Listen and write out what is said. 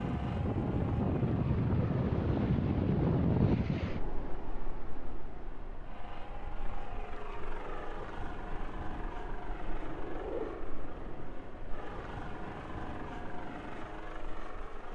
(no speech)